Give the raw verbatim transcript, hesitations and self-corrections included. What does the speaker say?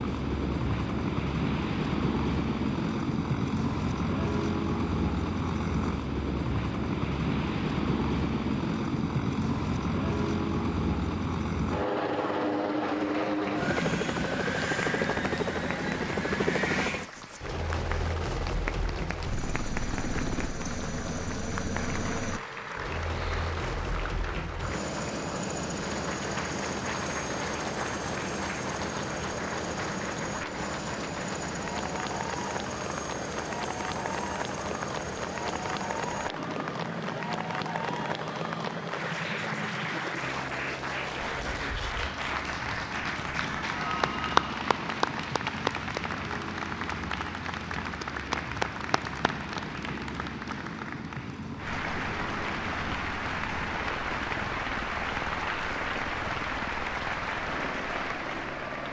(no speech)